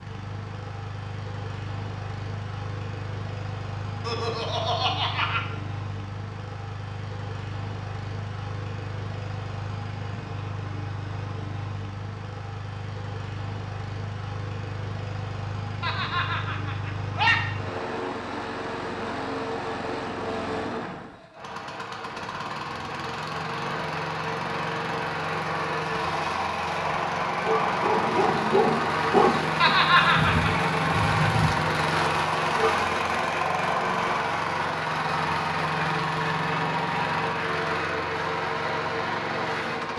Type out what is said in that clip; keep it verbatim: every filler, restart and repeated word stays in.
(no speech)